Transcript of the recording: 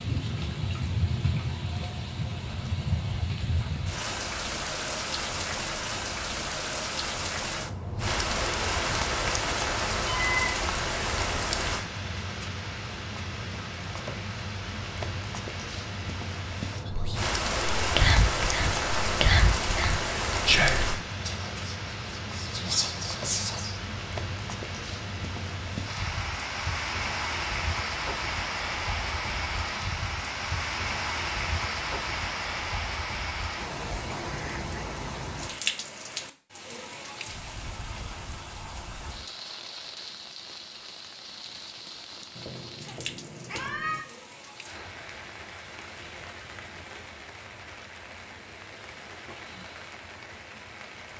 (no speech)